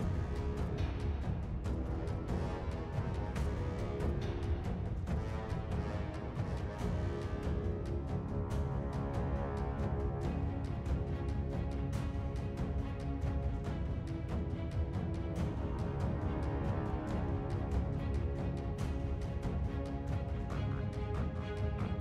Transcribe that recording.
(no speech)